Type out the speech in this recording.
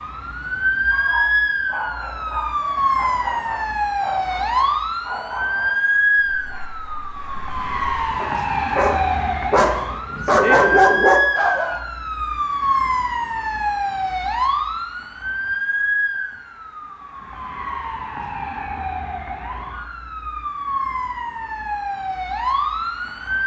(no speech)